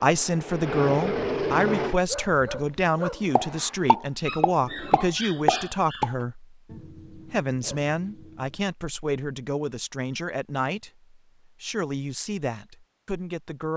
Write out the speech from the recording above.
I send for the girl. I request her to go down with you to the street and take a walk because you wish to talk to her. Heavens, man, I can't persuade her to go with a stranger at night. Surely you see that. Couldn't get the girl